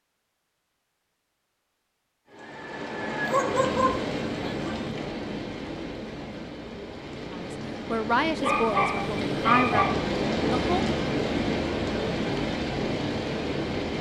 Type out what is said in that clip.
Where riotous boys were holding high revelry.